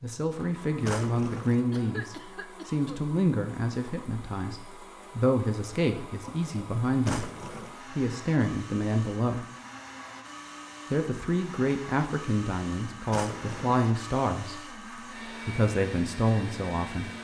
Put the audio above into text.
The silvery figure among the green leaves seems to linger as if hypnotized, though his escape is easy behind him. He is staring at the man below. They're the 3 great African diamonds called the Flying Stars, because they've been stolen so often.